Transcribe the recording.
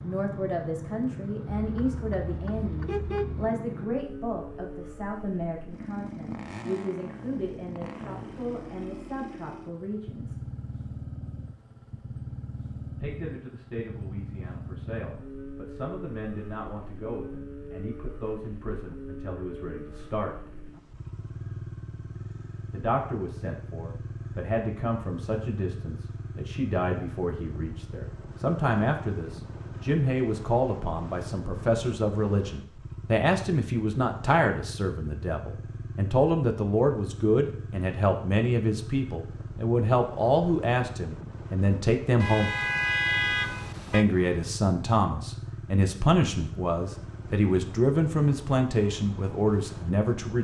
Northward of this country and eastward of the Andes lies the great bulk of the South American continent, which is included in the tropical and the subtropical regions. Take them into the state of Louisiana for sale, but some of the men did not want to go with him, and he put those in prison until he was ready to start. The doctor was sent for, but had to come from such a distance that she died before he reached there. Sometime after this, Jim Hay was called upon by some professors of religion. They asked him if he was not tired of serving the devil, and told him that the Lord was good and had helped many of his people, and would help all who asked him, and then take them home. Angry at his son Thomas, and his punishment was that he was driven from his plantation with orders never to return.